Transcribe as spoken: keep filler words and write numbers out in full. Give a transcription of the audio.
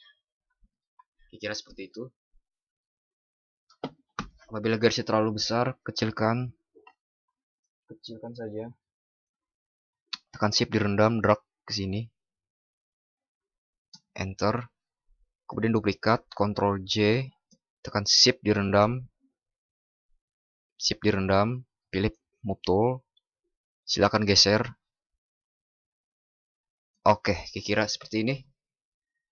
Kira-kira seperti itu. Apabila garisnya terlalu besar, kecilkan. Kecilkan saja. Tekan shift direndam, drag ke sini. Enter. Kemudian duplikat, Ctrl J, tekan shift direndam. Shift direndam, pilih move tool. Silakan geser. Oke, kira-kira seperti ini.